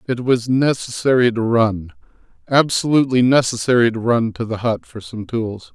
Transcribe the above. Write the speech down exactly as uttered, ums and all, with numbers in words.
It was necessary to run, absolutely necessary to run to the hut for some tools.